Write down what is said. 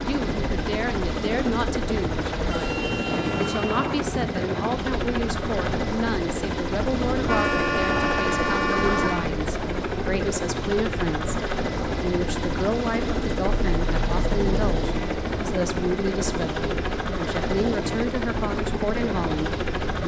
You who could dare and yet dared not to do, she cried. It shall not be said that in all Count William's court none save the rebel Lord of Arkell dared to face Count William's lions, greatness as Queen of France, in which the girl wife of the Dauphin had often indulged, was thus rudely dispelled, and Jacqueline returned to her father's court in Holland, and